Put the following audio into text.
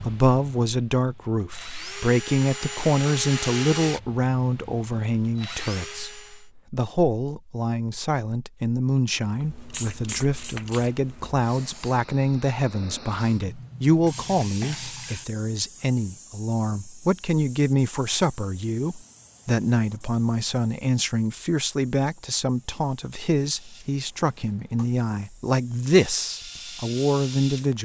Above was a dark roof, breaking at the corners into little round overhanging turrets, the whole lying silent in the moonshine, with a drift of ragged clouds blackening the heavens behind it. "You will call me if there is any alarm. What can you give me for supper, you?" That night, upon my son answering fiercely back to some taunt of his, he struck him in the eye. "Like this!" A war of individuals